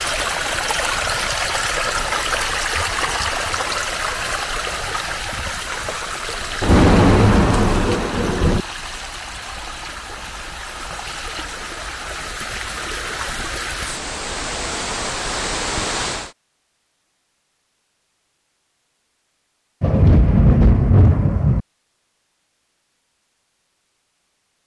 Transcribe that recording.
(no speech)